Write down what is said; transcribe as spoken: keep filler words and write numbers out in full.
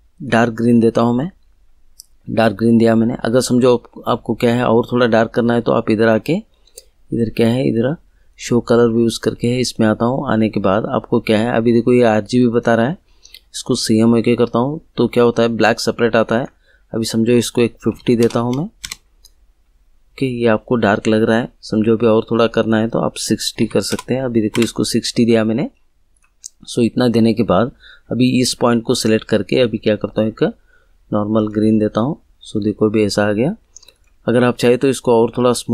Dark green देता हूँ मैं, डार्क ग्रीन दिया मैंने। अगर समझो आपको क्या है और थोड़ा डार्क करना है तो आप इधर आके इधर क्या है इधर शो कलर भी यूज़ करके है इसमें आता हूँ। आने के बाद आपको क्या है अभी देखो ये आर जी बी बता रहा है, इसको सी एम ओके करता हूँ तो क्या होता है ब्लैक सेपरेट आता है। अभी समझो इसको एक फिफ्टी देता हूँ मैं कि ये आपको डार्क लग रहा है, समझो अभी और थोड़ा करना है तो आप सिक्सटी कर सकते हैं। अभी देखो इसको सिक्सटी दिया मैंने। सो इतना देने के बाद अभी इस पॉइंट को सिलेक्ट करके अभी क्या करता हूँ एक नॉर्मल ग्रीन देता हूँ। सो देखो अभी ऐसा आ गया। अगर आप चाहे तो इसको और थोड़ा